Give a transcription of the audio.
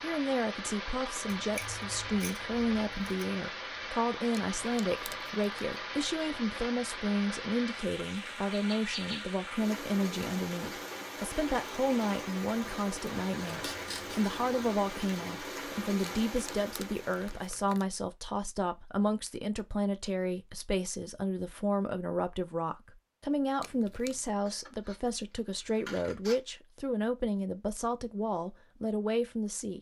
Here and there I could see puffs and jets of steam curling up into the air, called in Icelandic Reykir, issuing from thermal springs and indicating, by their motion, the volcanic energy underneath. I spent that whole night in one constant nightmare, in the heart of a volcano, and from the deepest depths of the earth I saw myself tossed up amongst the interplanetary spaces under the form of an eruptive rock. Coming out from the priest's house, the professor took a straight road which, through an opening in the basaltic wall, led away from the sea.